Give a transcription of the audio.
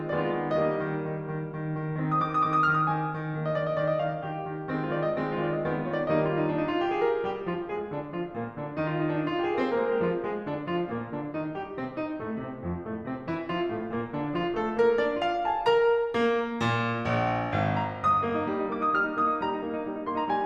(no speech)